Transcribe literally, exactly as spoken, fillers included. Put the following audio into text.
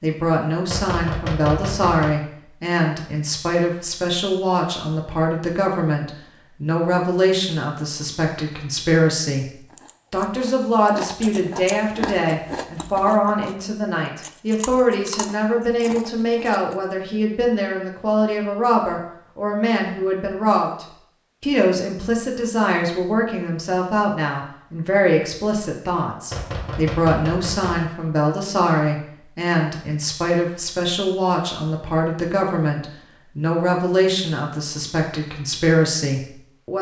They brought no sign from Baldassarre, and, in spite of special watch on the part of the government, no revelation of the suspected conspiracy. Doctors of law disputed day after day, and far on into the night. The authorities had never been able to make out whether he had been there in the quality of a robber or a man who had been robbed. Tito's implicit desires were working themselves out now in very explicit thoughts. They brought no sign from Baldassarre, and, in spite of special watch on the part of the government, no revelation of the suspected conspiracy.